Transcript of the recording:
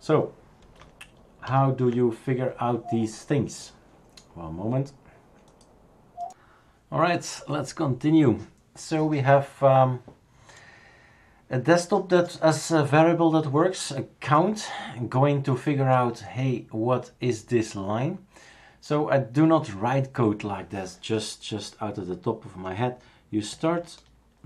So, how do you figure out these things? One moment. Alright, let's continue. So we have a desktop that as a variable that works, a count, going to figure out, hey, what is this line? So I do not write code like this, just out of the top of my head. You start